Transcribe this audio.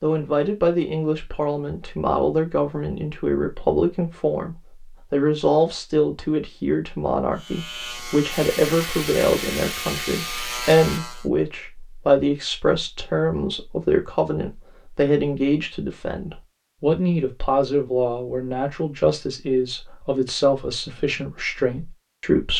Though invited by the English Parliament to model their government into a republican form, they resolved still to adhere to monarchy, which had ever prevailed in their country, and which, by the express terms of their covenant, they had engaged to defend. What need of positive law where natural justice is of itself a sufficient restraint? Troops